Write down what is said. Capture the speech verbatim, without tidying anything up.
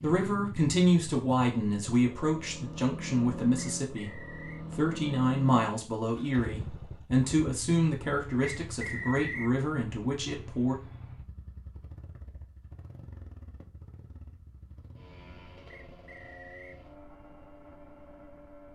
The river continues to widen as we approach the junction with the Mississippi, thirty-nine miles below Erie, and to assume the characteristics of the great river into which it poured.